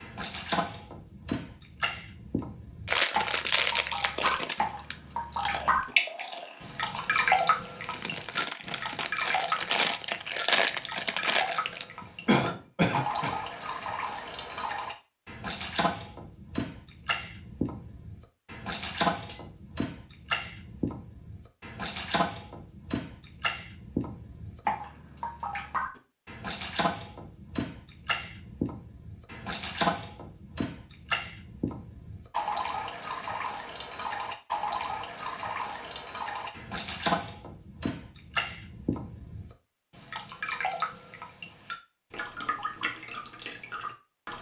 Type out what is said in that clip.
(no speech)